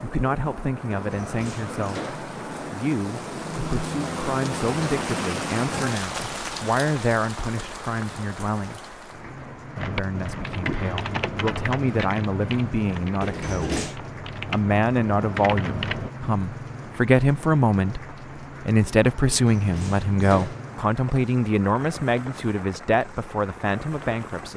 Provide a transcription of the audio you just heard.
You could not help thinking of it and saying to yourself, you, who pursue crime so vindictively, answer now. Why are there unpunished crimes in your dwelling? The Baroness became pale. You will tell me that I am a living being and not a code. A man and not a volume. Come, forget him for a moment, and instead of pursuing him, let him go. Contemplating the enormous magnitude of his debt before the phantom of bankruptcy,